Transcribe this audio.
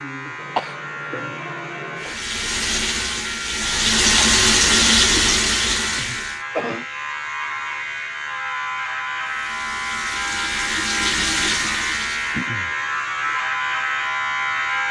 (no speech)